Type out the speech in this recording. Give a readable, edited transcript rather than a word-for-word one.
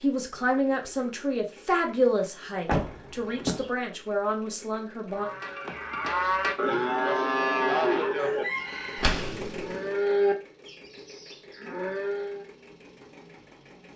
He was climbing up some tree of fabulous height to reach the branch whereon was slung her bundle.